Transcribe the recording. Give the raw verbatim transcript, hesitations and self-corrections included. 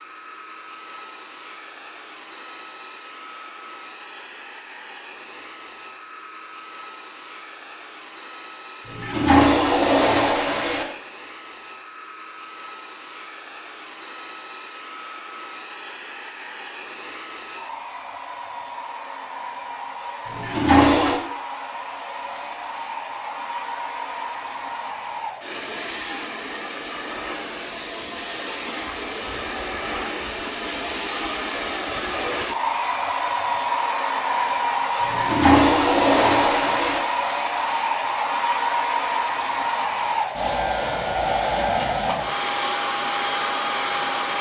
(no speech)